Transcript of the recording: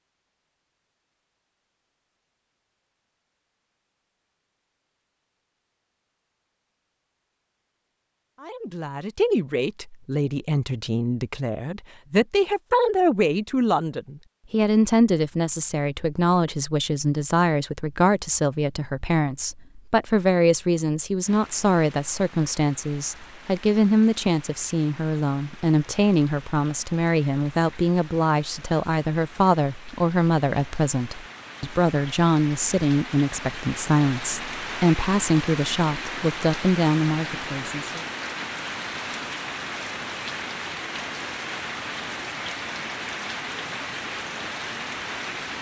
"I am glad, at any rate," Lady Enterdean declared, "that they have found their way to London." He had intended, if necessary, to acknowledge his wishes and desires with regard to Sylvia to her parents, but for various reasons he was not sorry that circumstances had given him the chance of seeing her alone, and obtaining her promise to marry him without being obliged to tell either her father or her mother at present. His brother John was sitting in expectant silence, and passing through the shop, looked up and down the marketplace and said,